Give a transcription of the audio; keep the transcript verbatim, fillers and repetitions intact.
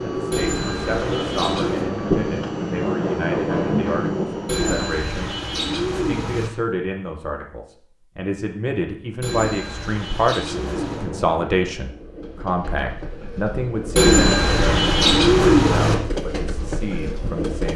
The states were separate, sovereign, and independent when they were united under the Articles of Confederation, distinctly asserted in those articles, and is admitted even by the extreme partisans of consolidation, compact. Nothing would seem necessary but to secede from the same